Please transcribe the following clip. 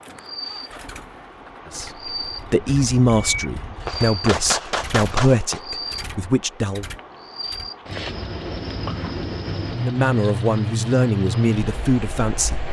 The easy mastery, now brisk, now poetic, with which dull. In the manner of one whose learning was merely the food of fancy.